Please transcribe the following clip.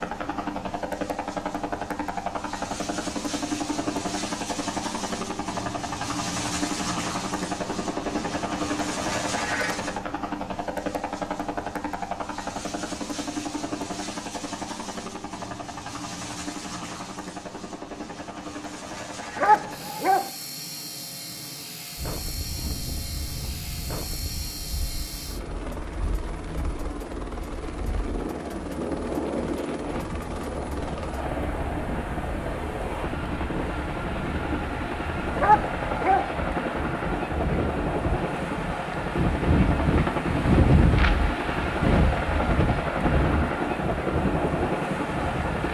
(no speech)